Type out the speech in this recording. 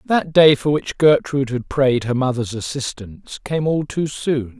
That day for which Gertrude had prayed her mother's assistance came all too soon.